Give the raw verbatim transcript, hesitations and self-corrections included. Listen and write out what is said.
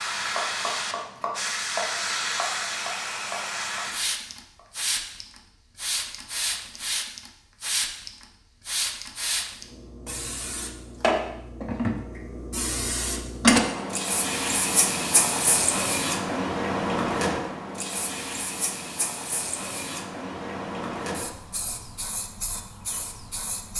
(no speech)